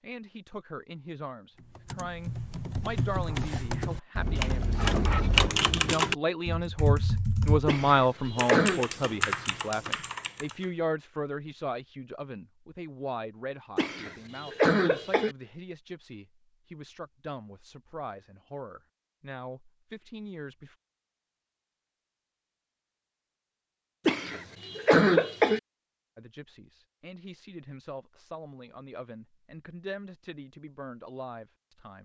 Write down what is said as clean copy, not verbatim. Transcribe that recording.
And he took her in his arms, crying, "My darling Zizi, how happy I am to see you." He jumped lightly on his horse, and was a mile from home before Tubby had ceased laughing. A few yards further he saw a huge oven, with a wide, red-hot, gaping mouth. At the sight of the hideous gypsy, he was struck dumb with surprise and horror. Now, 15 years before the gypsies, and he seated himself solemnly on the oven, and condemned Titty to be burned alive this time.